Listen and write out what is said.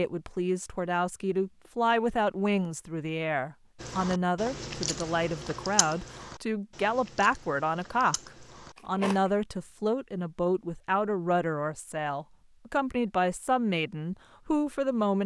It would please Twardowski to fly without wings through the air. On another, to the delight of the crowd, to gallop backward on a cock. On another, to float in a boat without a rudder or sail, accompanied by some maiden who, for the moment,